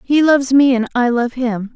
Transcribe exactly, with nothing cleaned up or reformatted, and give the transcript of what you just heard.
He loves me and I love him.